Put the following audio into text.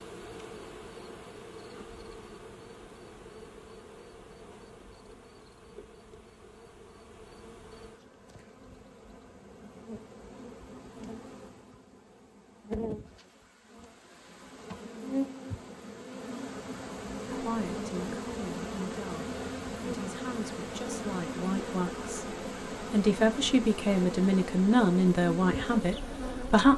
And if ever she became a Dominican nun in their white habit, perhaps